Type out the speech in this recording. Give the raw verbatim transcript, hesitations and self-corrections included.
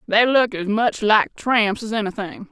They look as much like tramps as anything.